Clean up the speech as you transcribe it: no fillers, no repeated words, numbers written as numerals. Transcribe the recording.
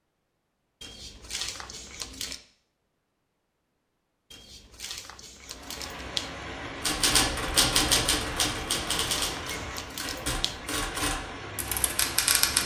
(no speech)